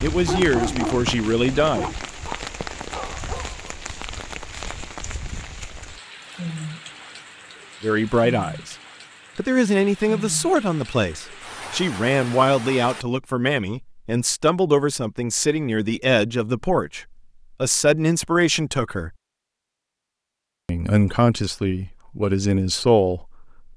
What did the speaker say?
It was years before she really died. Very bright eyes. But there isn't anything of the sort on the place. She ran wildly out to look for Mammy and stumbled over something sitting near the edge of the porch. A sudden inspiration took her. Unconsciously, what is in his soul